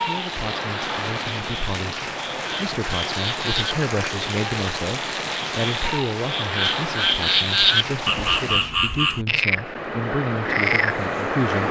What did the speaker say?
Well, the Potsnack was a happy party. Mr. Potsnack, with his hairbrushes made the most of, that imperial Russian horse Mrs. Potsnack majestically Swedish, bedewed to himself, in bringing to a dignified conclusion